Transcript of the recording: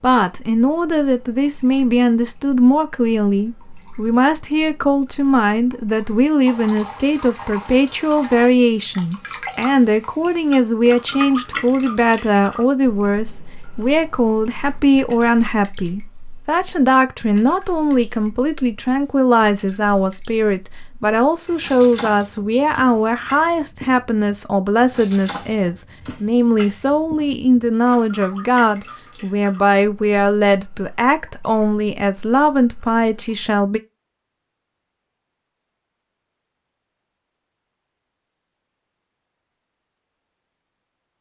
But in order that this may be understood more clearly, we must here call to mind that we live in a state of perpetual variation, and according as we are changed for the better or the worse, we are called happy or unhappy. Such a doctrine not only completely tranquilizes our spirit, but also shows us where our highest happiness or blessedness is, namely solely in the knowledge of God, whereby we are led to act only as love and piety shall be.